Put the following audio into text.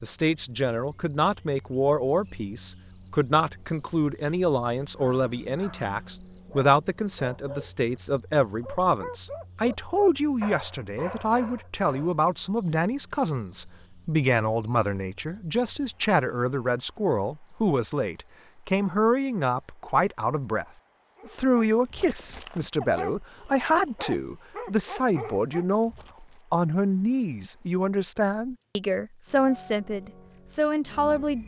The States General could not make war or peace, could not conclude any alliance or levy any tax, without the consent of the states of every province. "I told you yesterday that I would tell you about some of Danny's cousins," began Old Mother Nature, just as Chatterer the Red Squirrel, who was late, came hurrying up, quite out of breath. "Threw you a kiss, Mr. Bellew. I had to. The sideboard, you know. On her knees, you understand?" Eager, so insipid, so intolerably